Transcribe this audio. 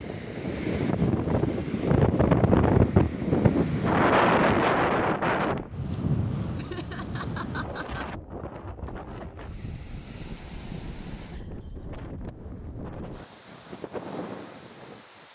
(no speech)